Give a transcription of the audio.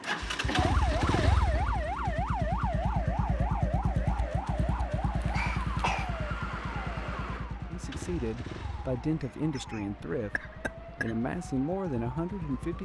He succeeded, by dint of industry and thrift, in amassing more than 150